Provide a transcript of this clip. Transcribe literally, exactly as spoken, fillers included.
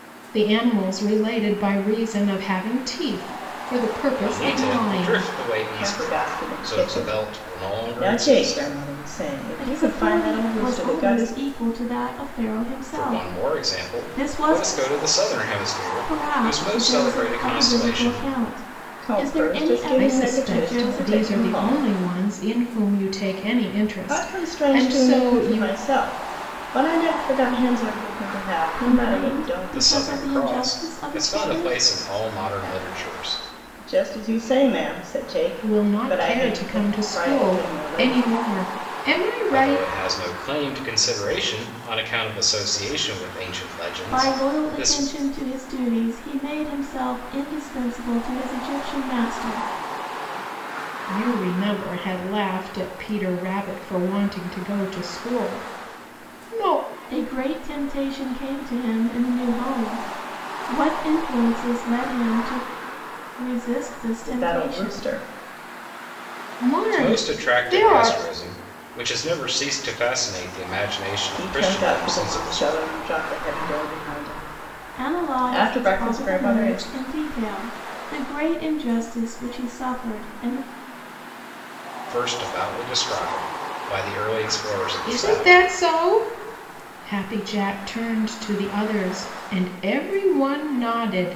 The animals related by reason of having teeth for the purpose of gnawing. I forgot to so it's about now Chase, grandmother was saying, if you could find that old rooster that got his equal to that of Pharaoh himself. For one more example, this was let us go to the southern hemisphere, whose most celebrated constellation. Is there any evidence that these are the only ones in whom you take any interest? And so you myself. But I never forgot hands on people to have, no matter what you don't. The Southern Cross is found a place in all modern literatures. Just as you say, ma'am, said Jake. Will not but care to come to school anymore. Am I right? Although it has no claim to consideration on account of association with ancient legends. By loyal attention to his duties, he made himself indispensable to his Egyptian master. You remember had laughed at Peter Rabbit for wanting to go to school. No. A great temptation came to him in the new home. What influences led him to resist this temptation? That old rooster. Its most attractive asterism, which has never ceased to fascinate the imagination of Christians since it was started. After breakfast, grandmother ate in detail the great injustice which he suffered, and first devoutly described by the early explorers of the Isn't South. That so? Happy Jack turned to the others, and every one nodded.